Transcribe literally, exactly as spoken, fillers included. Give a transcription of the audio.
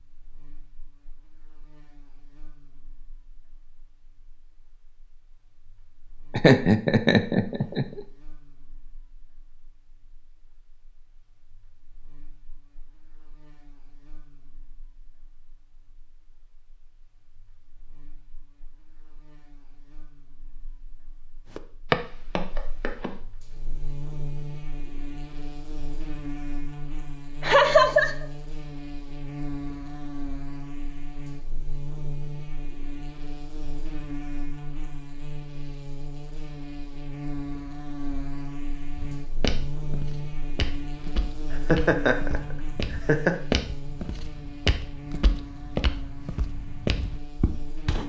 (no speech)